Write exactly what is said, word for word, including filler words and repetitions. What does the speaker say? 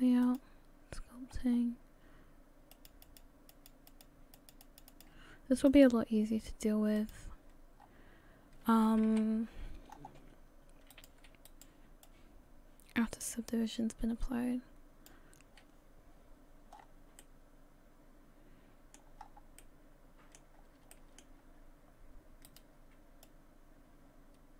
layout, sculpting. This will be a lot easier to deal with. Um, after subdivision's been applied.